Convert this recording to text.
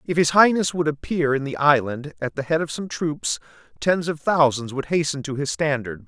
If His Highness would appear in the island at the head of some troops, tens of thousands would hasten to his standard.